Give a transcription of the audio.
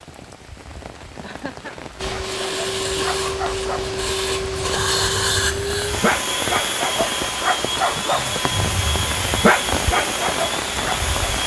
(no speech)